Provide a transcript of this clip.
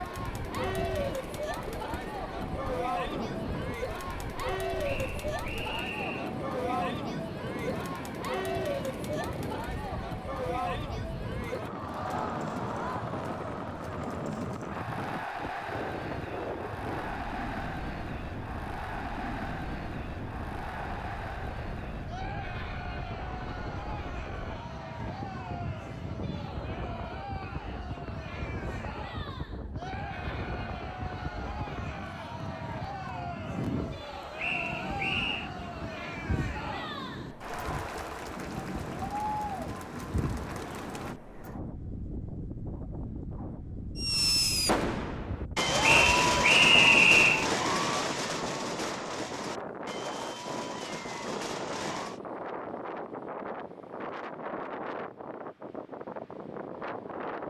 (no speech)